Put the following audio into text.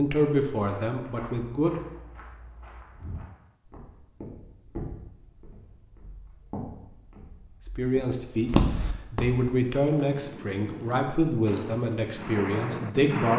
enter before them, but with good experienced feet, they would return next spring, ripe with wisdom and experience, dig bark